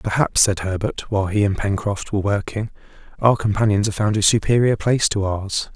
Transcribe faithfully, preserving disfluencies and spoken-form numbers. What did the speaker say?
"Perhaps," said Herbert, while he and Pencroft were working, "our companions have found a superior place to ours.